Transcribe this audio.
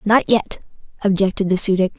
Not yet, objected the Sudic.